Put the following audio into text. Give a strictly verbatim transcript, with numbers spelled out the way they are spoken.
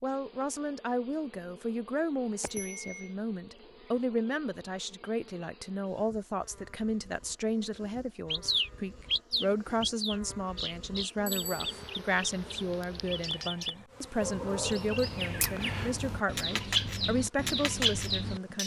Well, Rosalind, I will go, for you grow more mysterious every moment. Only remember that I should greatly like to know all the thoughts that come into that strange little head of yours. Creek. Road crosses one small branch and is rather rough. The grass and fuel are good and abundant. His present were Sir Gilbert Harrington, Mister Cartwright, a respectable solicitor from the country.